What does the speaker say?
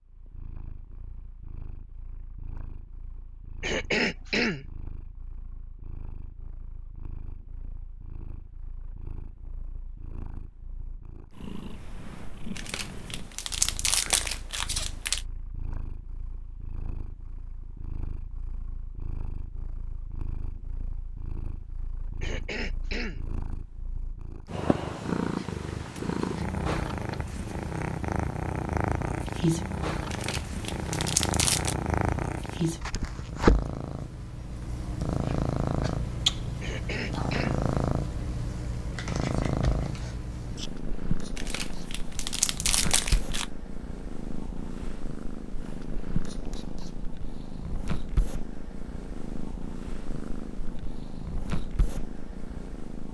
(no speech)